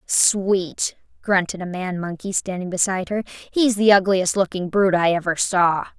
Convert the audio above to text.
"Sweet," grunted a man-monkey standing beside her. "He's the ugliest-looking brute I ever saw."